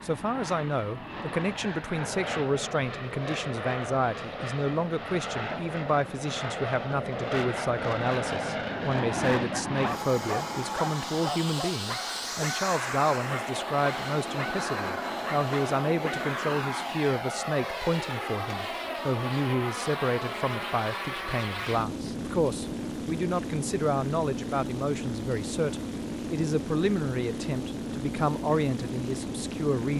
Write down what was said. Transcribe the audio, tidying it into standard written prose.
So far as I know, the connection between sexual restraint and conditions of anxiety is no longer questioned even by physicians who have nothing to do with psychoanalysis. One may say that snake phobia is common to all human beings, and Charles Darwin has described most impressively how he was unable to control his fear of a snake pointing for him, though he knew he was separated from it by a thick pane of glass. Of course, we do not consider our knowledge about emotions very certain. It is a preliminary attempt to become oriented in this obscure region